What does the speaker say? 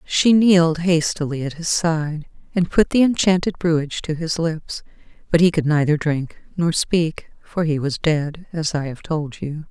She kneeled hastily at his side and put the enchanted brewage to his lips, but he could neither drink nor speak, for he was dead, as I have told you.